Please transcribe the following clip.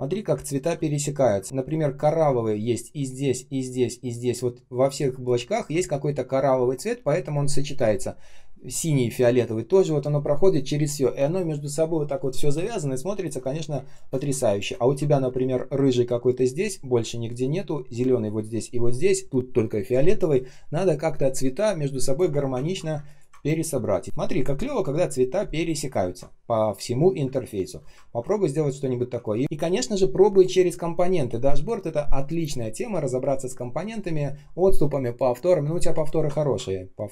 Смотри, как цвета пересекаются. Например, коралловый есть и здесь, и здесь, и здесь. Вот во всех облачках есть какой-то коралловый цвет, поэтому он сочетается. Синий и фиолетовый тоже вот оно проходит через все. И оно между собой вот так вот все завязано и смотрится, конечно, потрясающе. А у тебя, например, рыжий какой-то здесь, больше нигде нету. Зеленый вот здесь и вот здесь. Тут только фиолетовый. Надо как-то цвета между собой гармонично пересобрать. Смотри, как клево, когда цвета пересекаются по всему интерфейсу. Попробуй сделать что-нибудь такое. И, конечно же, пробуй через компоненты. Дашборд — это отличная тема, разобраться с компонентами, отступами, повторами. Ну, у тебя повторы хорошие.